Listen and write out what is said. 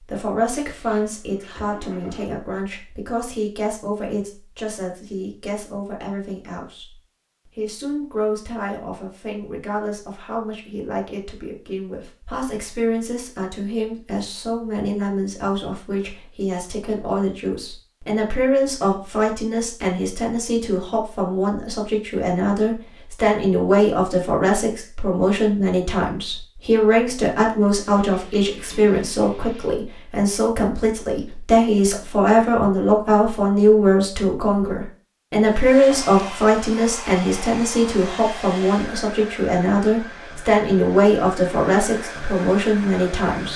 The thoracic finds it hard to maintain a grudge because he gets over it just as he gets over everything else. He soon grows tired of a thing regardless of how much he liked it to begin with. Past experiences are to him as so many lemons out of which he has taken all the juice. An appearance of flightiness and his tendency to hop from one subject to another stand in the way of the thoracic's promotion many times. He wrings the utmost out of each experience so quickly and so completely that he is forever on the lookout for new worlds to conquer. An appearance of flightiness and his tendency to hop from one subject to another stand in the way of the thoracic's promotion many times.